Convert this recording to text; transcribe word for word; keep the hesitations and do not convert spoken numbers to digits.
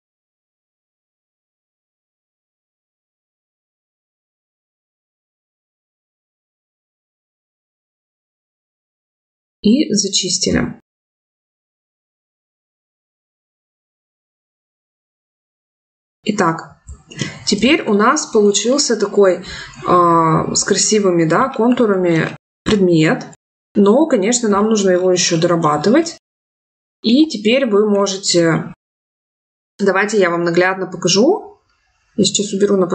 И зачистили. Итак, теперь у нас получился такой э, с красивыми, да, контурами предмет. Но, конечно, нам нужно его еще дорабатывать. И теперь вы можете... Давайте я вам наглядно покажу. Я сейчас уберу на